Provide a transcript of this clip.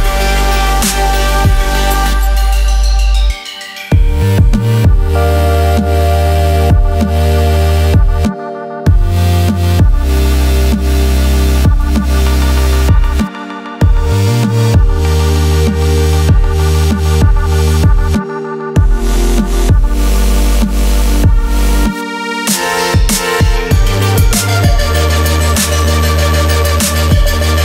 (no speech)